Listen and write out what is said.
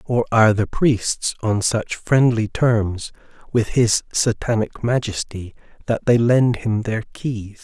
Or are the priests on such friendly terms with his satanic majesty that they lend him their keys?